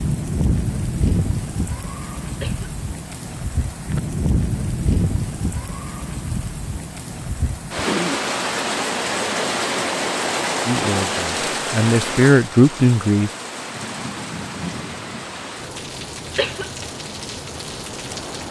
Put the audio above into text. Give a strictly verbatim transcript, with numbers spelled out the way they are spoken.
And their spirit drooped in grief.